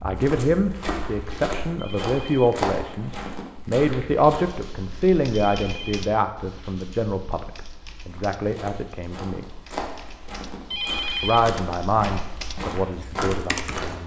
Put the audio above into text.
I give it him the exception of a very few alterations, made with the object of concealing the identity of the actors from the general public, exactly as it came to me. Arise in thy mind, but what is good about